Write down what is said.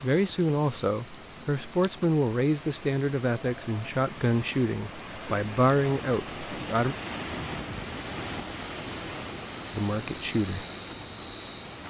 Very soon also, her sportsmen will raise the standard of ethics in shotgun shooting by barring out the market shooter.